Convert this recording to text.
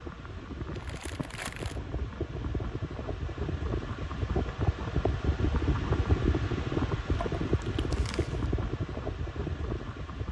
(no speech)